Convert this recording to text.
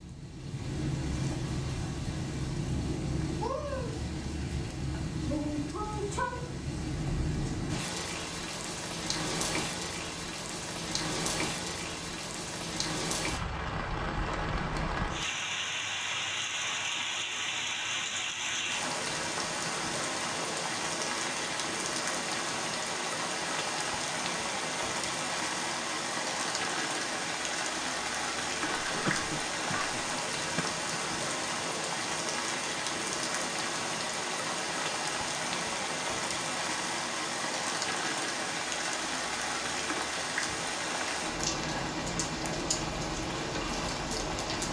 (no speech)